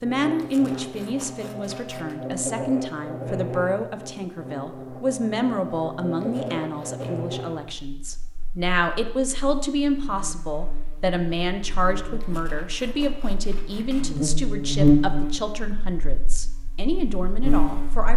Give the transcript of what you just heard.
The manner in which Phineas Finn was returned a second time for the borough of Tankerville was memorable among the annals of English elections. Now, it was held to be impossible that a man charged with murder should be appointed even to the stewardship of the Chiltern Hundreds. Any adornment at all, for